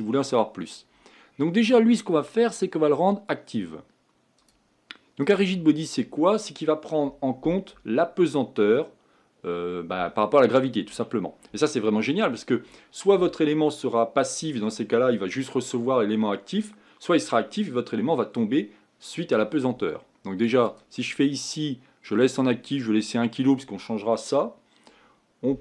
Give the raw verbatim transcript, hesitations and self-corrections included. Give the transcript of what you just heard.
vous voulez en savoir plus. Donc déjà, lui, ce qu'on va faire, c'est qu'on va le rendre active. Donc un rigid body, c'est quoi? C'est qu'il va prendre en compte la pesanteur euh, bah, par rapport à la gravité, tout simplement. Et ça, c'est vraiment génial, parce que soit votre élément sera passif, dans ces cas-là, il va juste recevoir l'élément actif, soit il sera actif et votre élément va tomber suite à la pesanteur. Donc déjà, si je fais ici, je laisse en actif, je vais laisser un kilo, puisqu'on changera ça. On